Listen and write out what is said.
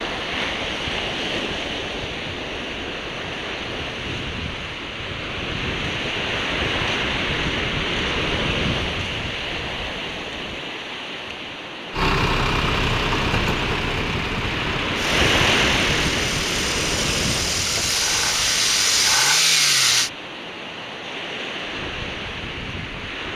(no speech)